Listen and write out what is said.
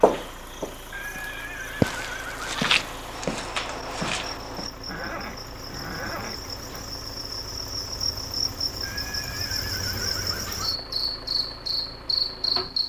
(no speech)